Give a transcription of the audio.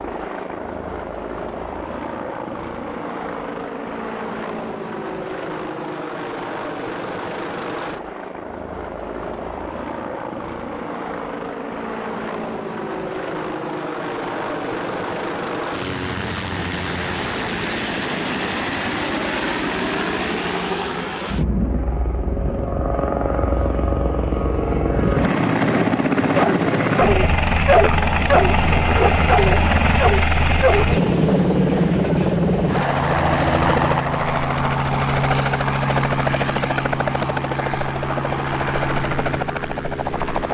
(no speech)